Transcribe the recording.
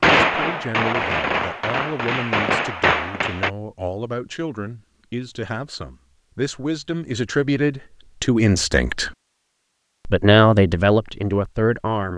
It's pretty generally held that all a woman needs to do to know all about children is to have some. This wisdom is attributed to instinct. But now they developed into a third arm